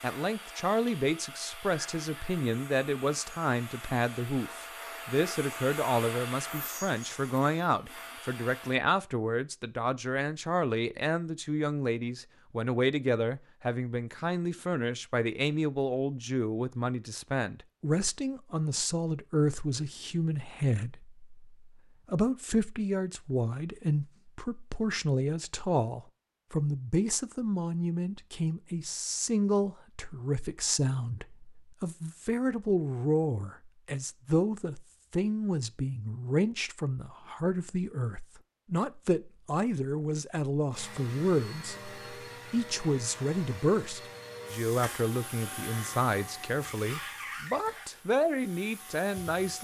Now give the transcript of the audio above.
At length Charlie Bates expressed his opinion that it was time to pad the hoof. This, it occurred to Oliver, must be French for going out, for directly afterwards the Dodger and Charlie and the two young ladies went away together, having been kindly furnished by the amiable old Jew with money to spend. Resting on the solid earth was a human head, about 50 yards wide and proportionally as tall. From the base of the monument came a single terrific sound, a veritable roar, as though the thing was being wrenched from the heart of the earth. Not that either was at a loss for words. Each was ready to burst. Joe, after looking at the insides carefully, but very neat and nicely